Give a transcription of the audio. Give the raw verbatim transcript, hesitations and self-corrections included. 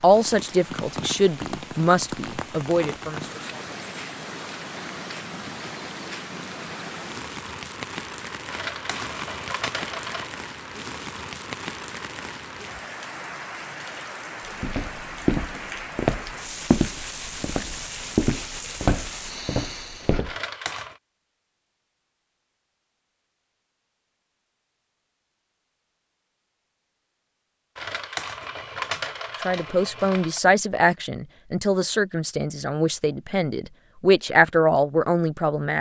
All such difficulty should be, must be, avoided for Mister Salter. Try to postpone decisive action until the circumstances on which they depended, which, after all, were only problematic,